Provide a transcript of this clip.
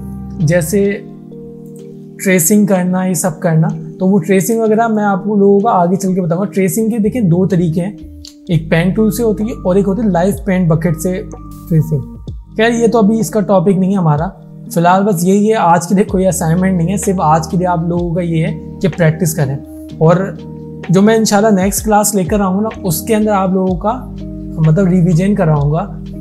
जैसे ट्रेसिंग करना, ये सब करना, तो वो ट्रेसिंग वगैरह मैं आप लोगों को आगे चल के बताऊँगा। ट्रेसिंग के देखिए 2 तरीके हैं, एक पेन टूल से होती है और एक होती है लाइव पेंट बकेट से ट्रेसिंग। खैर ये तो अभी इसका टॉपिक नहीं है हमारा, फिलहाल बस यही है। आज के लिए कोई असाइनमेंट नहीं है, सिर्फ आज के लिए आप लोगों का ये है कि प्रैक्टिस करें। और जो मैं इंशाल्लाह नेक्स्ट क्लास लेकर आऊँगा ना, उसके अंदर आप लोगों का मतलब रिवीजन कराऊँगा